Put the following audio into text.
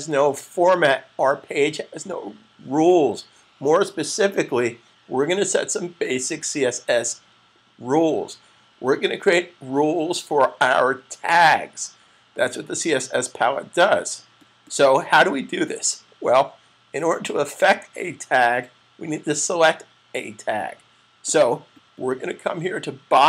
no format. Our page has no rules. More specifically, we're going to set some basic CSS rules. We're going to create rules for our tags. That's what the CSS palette does. So how do we do this? Well, in order to affect a tag, we need to select a tag. So we're going to come here to body.